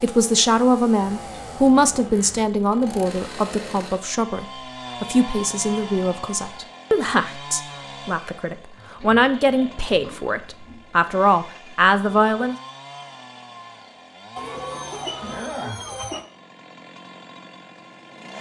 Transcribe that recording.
It was the shadow of a man who must have been standing on the border of the clump of shrubbery, a few paces in the rear of Cosette. "That," laughed the critic, "when I'm getting paid for it. After all, as the violin..."